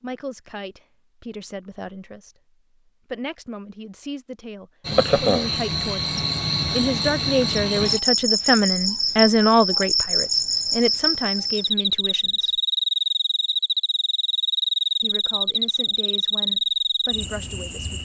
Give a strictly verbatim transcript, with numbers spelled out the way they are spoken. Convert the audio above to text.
Michael's kite, Peter said without interest. But next moment he had seized the tail and was pulling the kite toward him. In his dark nature there was a touch of the feminine, as in all the great pirates, and it sometimes gave him intuitions. He recalled innocent days when... But he brushed away this with